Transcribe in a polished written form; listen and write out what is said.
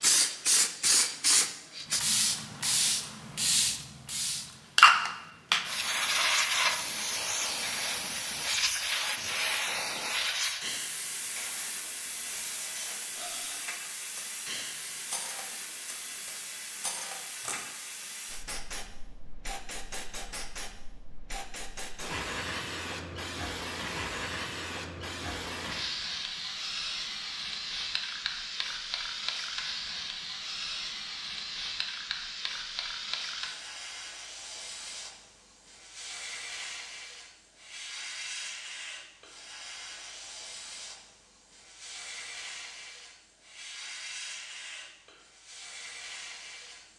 (no speech)